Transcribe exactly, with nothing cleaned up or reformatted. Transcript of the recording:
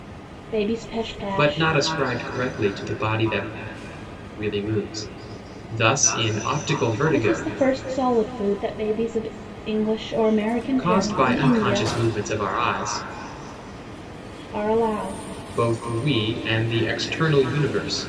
Baby's Pesh Pash. But not ascribed correctly to the body that really moves. Thus, in optical vertigo, what is the first solid food that babies of English or American caused by unconscious movements of our eyes are allowed? Both we and the external universe